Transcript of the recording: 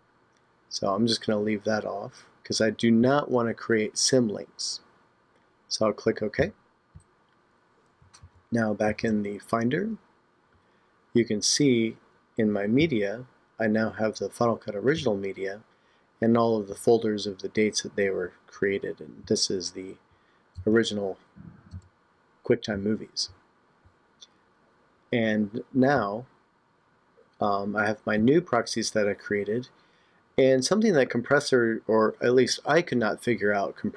So I'm just going to leave that off because I do not want to create symlinks. So I'll click OK. Now back in the Finder, you can see in my media, I now have the Final Cut Original media and all of the folders of the dates that they were created. And this is the original QuickTime movies. And now I have my new proxies that I created, and something that Compressor, or at least I could not figure out